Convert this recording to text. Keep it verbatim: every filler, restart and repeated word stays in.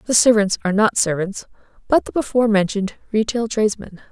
The servants are not servants, but the before-mentioned retail tradesmen.